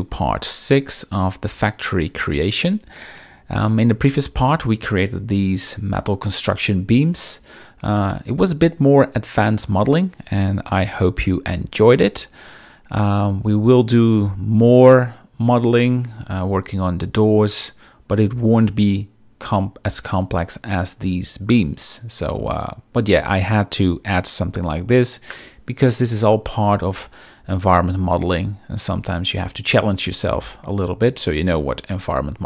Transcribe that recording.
Part 6 of the factory creation. In the previous part we created these metal construction beams. It was a bit more advanced modeling and I hope you enjoyed it. We will do more modeling, working on the doors, but it won't be as complex as these beams. So, but yeah, I had to add something like this because this is all part of environment modeling, and sometimes you have to challenge yourself a little bit so you know what environment